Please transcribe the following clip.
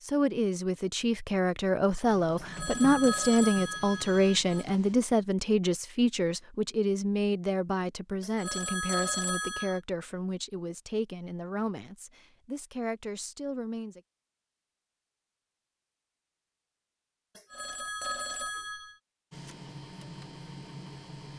So it is with the chief character Othello, but notwithstanding its alteration and the disadvantageous features which it is made thereby to present in comparison with the character from which it was taken in the romance, this character still remains a